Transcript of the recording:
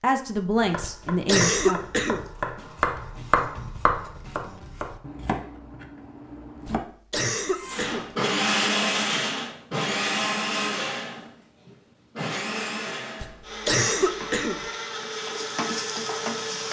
as to the blanks in the English pocket.